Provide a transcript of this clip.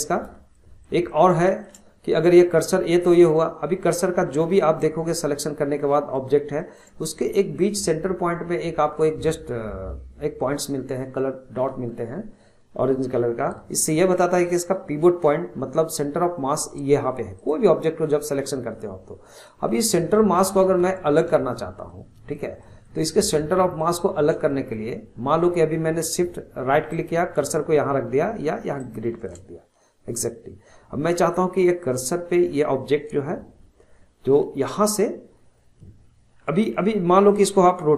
इसका एक और है कि अगर ये कर्सर, ये तो ये हुआ, अभी कर्सर का जो भी आप देखोगे सिलेक्शन करने के बाद ऑब्जेक्ट है, उसके एक बीच सेंटर पॉइंट में एक आपको एक जस्ट एक पॉइंट्स मिलते हैं, कलर डॉट मिलते हैं ऑरेंज कलर का। इससे यह बताता है कि इसका पिवोट पॉइंट मतलब सेंटर ऑफ मास यहाँ पे है। कोई भी ऑब्जेक्ट को जब सिलेक्शन करते हो तो अब इस सेंटर मास को अगर मैं अलग करना चाहता हूँ, ठीक है, तो इसके सेंटर ऑफ मास को अलग करने के लिए मान लो कि अभी मैंने शिफ्ट राइट क्लिक किया, कर्सर को यहाँ रख दिया या यहाँ ग्रिड पे रख दिया एग्जैक्टली। अब मैं चाहता हूं कि ये कर्सर पे ये ऑब्जेक्ट जो है जो यहां से अभी मान लो कि इसको आप